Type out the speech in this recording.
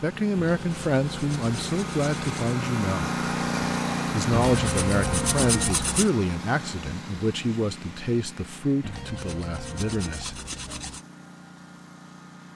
Respecting American friends whom I'm so glad to find you now. His knowledge of American friends was clearly an accident of which he was to taste the fruit to the last bitterness.